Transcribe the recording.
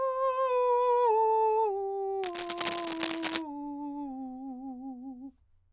(no speech)